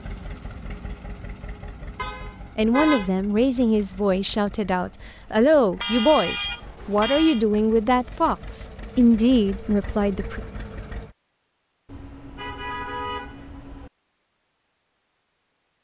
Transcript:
And one of them, raising his voice, shouted out, "Hello, you boys! What are you doing with that fox?" "Indeed," replied the priest.